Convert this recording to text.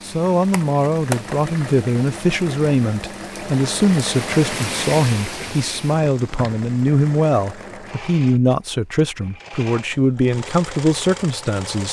So on the morrow they brought him thither in official's raiment, and as soon as Sir Tristram saw him, he smiled upon him and knew him well, but he knew not Sir Tristram, toward she would be in comfortable circumstances,